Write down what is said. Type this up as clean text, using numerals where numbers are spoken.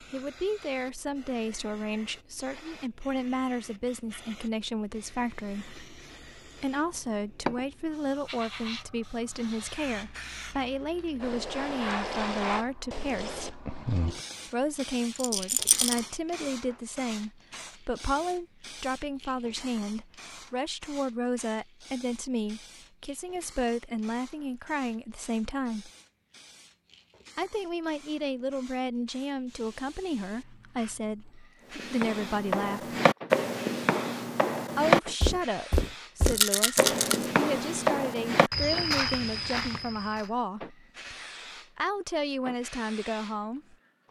He would be there some days to arrange certain important matters of business in connection with his factory, and also to wait for the little orphan to be placed in his care by a lady who was journeying from Villar to Paris. Rosa came forward, and I timidly did the same, but Paula, dropping father's hand, rushed toward Rosa and then to me, kissing us both and laughing and crying at the same time. "I think we might eat a little bread and jam to accompany her," I said. Then everybody laughed. "Oh, shut up," said Louis, who had just started a thrilling new game of jumping from a high wall. "I'll tell you when it's time to go home."